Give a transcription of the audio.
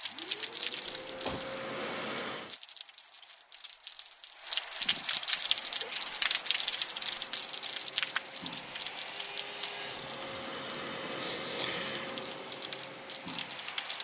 (no speech)